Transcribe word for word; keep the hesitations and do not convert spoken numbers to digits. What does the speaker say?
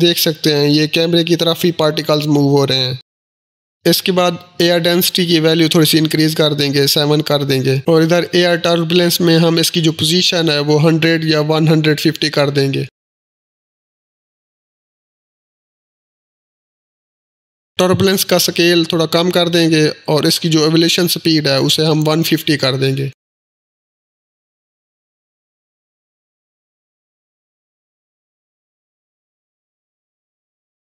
देख सकते हैं ये कैमरे की तरफ ही पार्टिकल्स मूव हो रहे हैं। इसके बाद एयर डेंसिटी की वैल्यू थोड़ी सी इंक्रीज कर देंगे, सेवन कर देंगे, और इधर एयर टर्बुलेंस में हम इसकी जो पोजीशन है वो हंड्रेड या वन हंड्रेड फिफ्टी कर देंगे। टर्बुलेंस का स्केल थोड़ा कम कर देंगे और इसकी जो एवोल्यूशन स्पीड है उसे हम वन फिफ्टी कर देंगे।